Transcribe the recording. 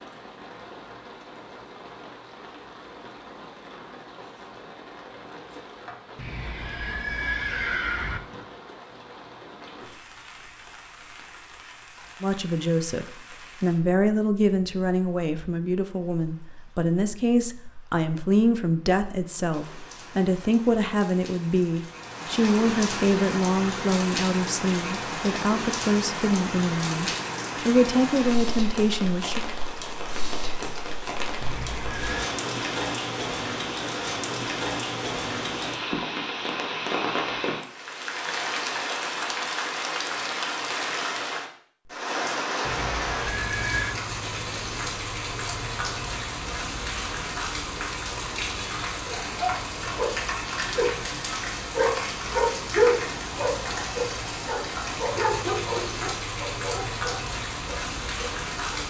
Much of a Joseph, and I'm very little given to running away from a beautiful woman, but in this case I am fleeing from death itself, and to think what a heaven it would be. She wore her favorite long flowing outer sleeve, without the close-fitting inner one. It would take away a temptation which she...